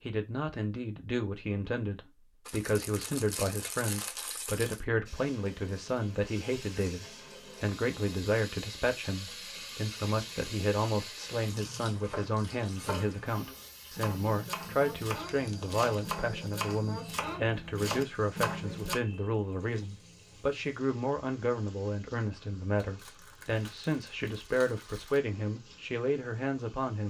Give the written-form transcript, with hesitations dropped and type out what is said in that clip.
He did not indeed do what he intended, because he was hindered by his friends, but it appeared plainly to his son that he hated David, and greatly desired to dispatch him, insomuch that he had almost slain his son with his own hands on his account. Saint-Maur tried to restrain the violent passion of the woman, and to reduce her affections within the rules of reason, but she grew more ungovernable and earnest in the matter, and since she despaired of persuading him, she laid her hands upon him